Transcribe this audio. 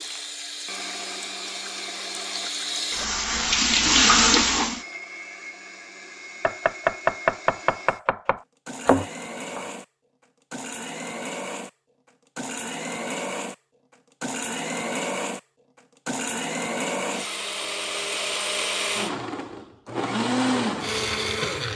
(no speech)